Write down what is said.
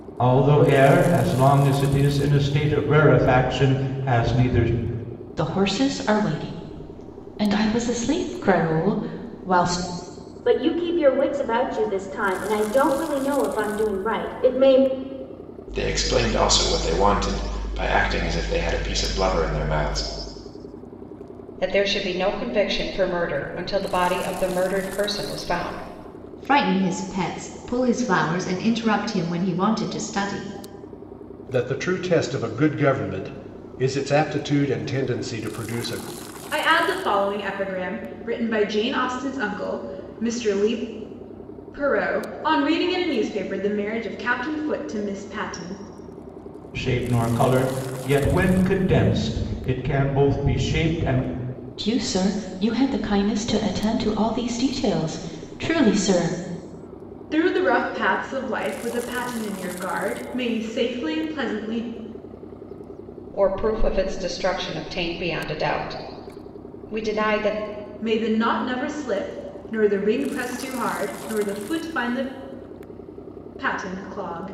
Although air, as long as it is in a state of rarefaction, has neither... The horses are waiting. And I was asleep, Kraul, whilst... But you keep your wits about you this time, and I don't really know if I'm doing right. It may... They explained also what they wanted, by acting as if they had a piece of blubber in their mouths. That there should be no conviction for murder until the body of the murdered person was found. Frighten his pets, pull his flowers, and interrupt him when he wanted to study. That the true test of a good government is its aptitude and tendency to produce a... I add the following epigram, written by Jane Austen's uncle, Mr. Lee Perot, on reading in a newspaper the marriage of Captain Foote to Miss Patten. Shape nor color, yet when condensed, it can both be shaped and... You, sir, you had the kindness to attend to all these details. Truly, sir. Through the rough paths of life with a Patten in your guard, may you safely and pleasantly... Or proof of its destruction obtained beyond a doubt. We deny that... May the knot never slip, nor the ring press too hard, nor the foot find the Patten clog.